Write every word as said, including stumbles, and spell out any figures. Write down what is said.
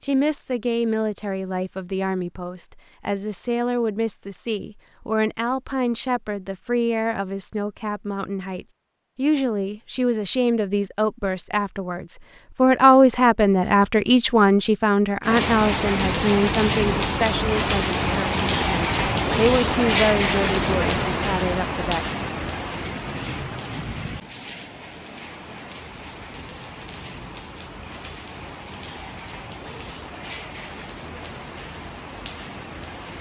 He missed the gay military life of the army post, as a sailor would miss the sea, or an alpine shepherd the free air of his snow-capped mountain heights. Usually, she was ashamed of these outbursts afterwards, for it always happened that after each one she found her Aunt Allison had planned something especially pleasant for her. They were two very dirty boys who clattered up the deck.